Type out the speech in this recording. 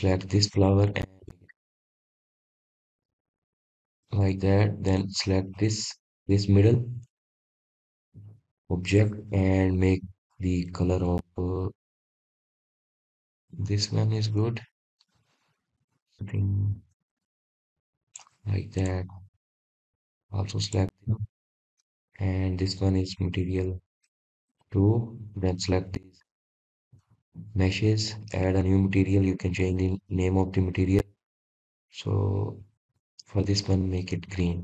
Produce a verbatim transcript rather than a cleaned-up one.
select this flower and like that, then select this this middle object and make the color of uh, this one is good. Something like that. Also select it. And this one is material two. Then select these meshes, add a new material. You can change the name of the material. So for this one, make it green.